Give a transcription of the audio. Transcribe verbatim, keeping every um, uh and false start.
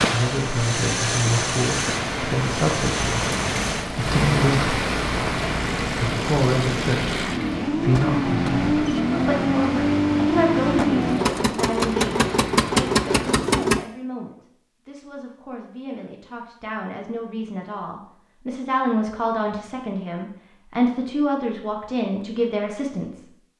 Every moment. This was, of course, vehemently talked down as no reason at all. Missus Allen was called on to second him, and the two others walked in to give their assistance.